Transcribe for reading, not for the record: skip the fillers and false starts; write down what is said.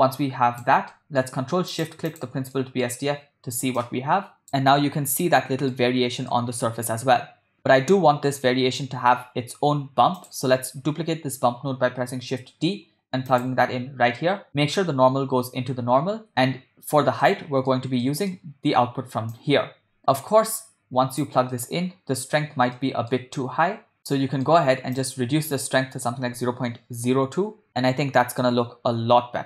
Once we have that, let's Control-Shift-click the Principled-BSDF to see what we have. And now you can see that little variation on the surface as well. But I do want this variation to have its own bump. So let's duplicate this bump node by pressing Shift-D and plugging that in right here. Make sure the normal goes into the normal. And for the height, we're going to be using the output from here. Of course, once you plug this in, the strength might be a bit too high. So you can go ahead and just reduce the strength to something like 0.02. And I think that's going to look a lot better.